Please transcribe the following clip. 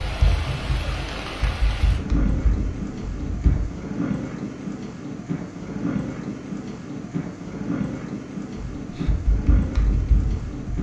(no speech)